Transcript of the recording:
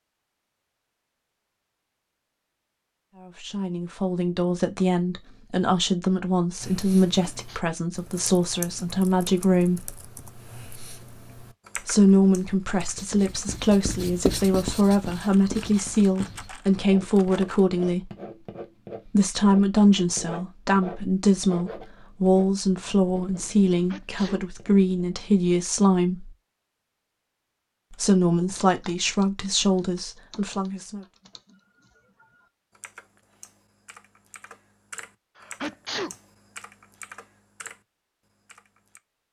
A pair of shining folding doors at the end, and ushered them at once into the majestic presence of the sorceress and her magic room. Sir Norman compressed his lips as closely as if they were forever hermetically sealed, and came forward accordingly. This time a dungeon cell, damp and dismal, walls and floor and ceiling covered with green and hideous slime. Sir Norman slightly shrugged his shoulders and flung his smoke.